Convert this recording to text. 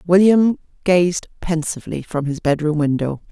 William gazed pensively from his bedroom window.